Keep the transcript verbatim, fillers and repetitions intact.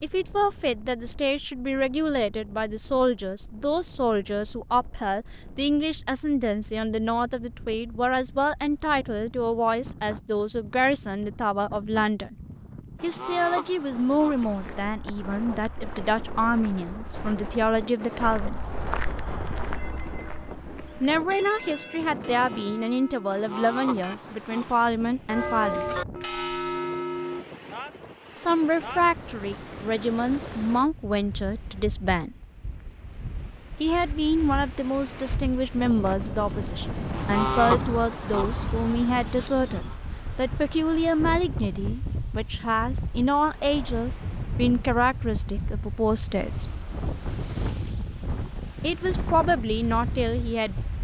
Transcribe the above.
If it were fit that the state should be regulated by the soldiers, those soldiers who upheld the English ascendancy on the north of the Tweed were as well entitled to a voice as those who garrisoned the Tower of London. His theology was more remote than even that of the Dutch Arminians from the theology of the Calvinists. Never in our history had there been an interval of eleven years between Parliament and Parliament. Some refractory regiments Monk ventured to disband. He had been one of the most distinguished members of the opposition, and felt towards those whom he had deserted that peculiar malignity which has, in all ages, been characteristic of apostates. It was probably not till he had